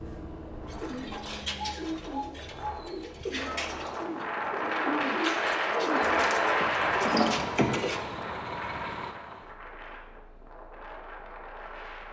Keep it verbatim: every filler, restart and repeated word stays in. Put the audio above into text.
(no speech)